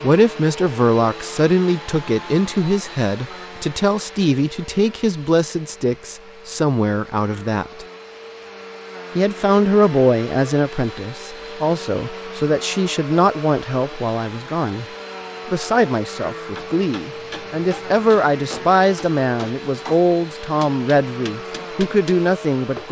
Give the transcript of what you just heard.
What if Mr. Verloc suddenly took it into his head to tell Stevie to take his blessed sticks somewhere out of that? He had found her a boy as an apprentice, also, so that she should not want help while I was gone. Beside myself with glee, and if ever I despised a man, it was old Tom Redruth, who could do nothing but